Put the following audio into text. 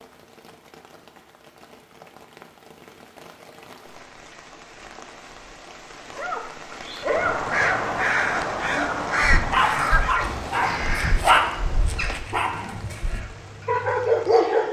(no speech)